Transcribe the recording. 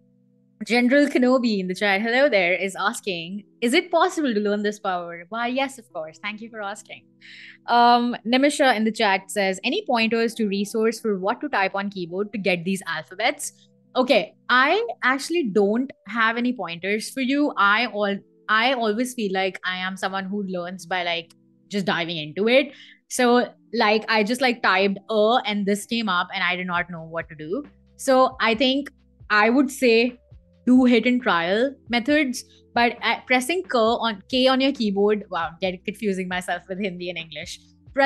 General Kenobi in the chat, hello there, is asking, is it possible to learn this power? Why, yes, of course. Thank you for asking. Nimisha in the chat says, any pointers to resource for what to type on keyboard to get these alphabets? Okay, I actually don't have any pointers for you. I always feel like I am someone who learns by like just diving into it. So like I just like typed and this came up and I did not know what to do. So I think I would say do hit and trial methods, but pressing K on your keyboard, wow, get confusing myself with Hindi and English.